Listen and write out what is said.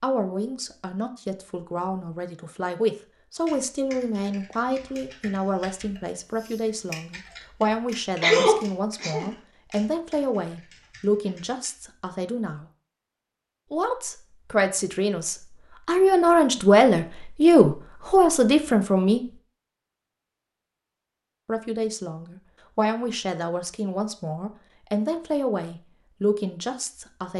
Our wings are not yet full grown or ready to fly with, so we still remain quietly in our resting place for a few days longer, while we shed our skin once more, and then fly away, looking just as I do now. "What?" cried Citrinus. "Are you an orange dweller? You, who are so different from me?" For a few days longer, while we shed our skin once more, and then fly away, looking just as I